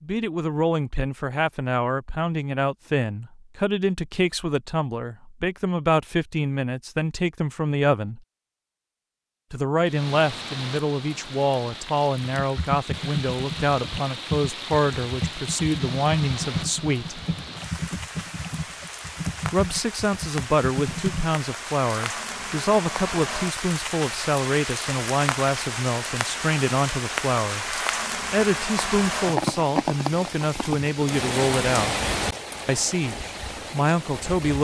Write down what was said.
Beat it with a rolling pin for half an hour, pounding it out thin. Cut it into cakes with a tumbler. Bake them about 15 minutes, then take them from the oven. To the right and left, in the middle of each wall, a tall and narrow Gothic window looked out upon a closed corridor which pursued the windings of the suite. Rub 6 ounces of butter with 2 pounds of flour. Dissolve a couple of teaspoonsful of saleratus in a wine glass of milk and strain it onto the flour. Add a teaspoonful of salt and milk enough to enable you to roll it out. I see. My Uncle Toby